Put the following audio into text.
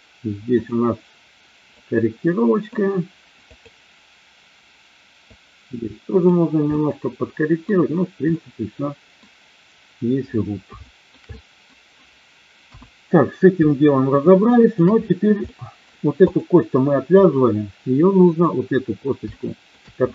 Здесь у нас корректировочка. Здесь тоже можно немножко подкорректировать, но в принципе все есть руп. Так, с этим делом разобрались, но теперь вот эту кость мы отвязывали. Ее нужно, вот эту косточку,